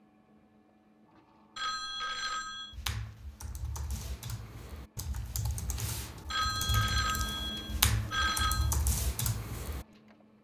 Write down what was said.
(no speech)